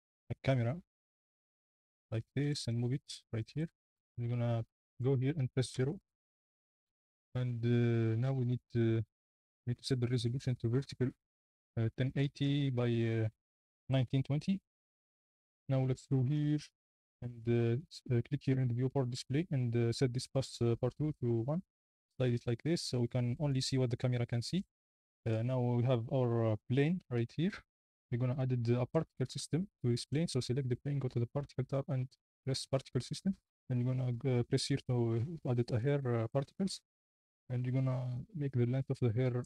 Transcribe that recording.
a camera like this and move it right here. We're gonna go here and press 0, and now we need to set the resolution to vertical 1080 by 1920. Now let's go here and click here in the viewport display and set this bus part 2 to 1. Slide it like this so we can only see what the camera can see. Now we have our plane right here. We're gonna add a particle system to this plane. So select the plane, go to the particle tab and press particle system. And you're gonna press here to add a hair particles. And you're gonna make the length of the hair